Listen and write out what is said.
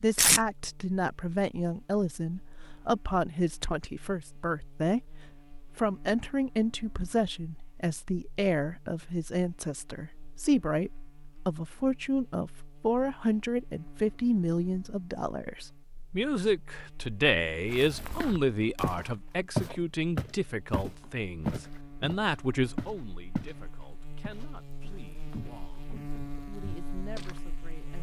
This act did not prevent young Ellison, upon his 21st birthday, from entering into possession as the heir of his ancestor, Seabright, of a fortune of $450 million. Music today is only the art of executing difficult things, and that which is only difficult cannot please long. Beauty is never so